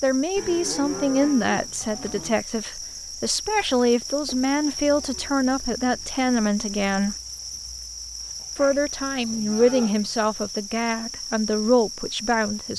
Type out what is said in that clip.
There may be something in that, said the detective, especially if those men fail to turn up at that tenement again. Further time in ridding himself of the gag and the rope which bound his